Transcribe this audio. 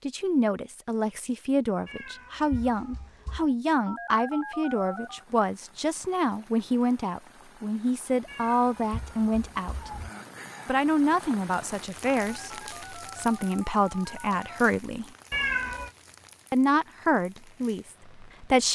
Did you notice, Alexei Fyodorovich, how young Ivan Fyodorovich was just now when he went out, when he said all that and went out? But I know nothing about such affairs. Something impelled him to add hurriedly. Had not heard, least, that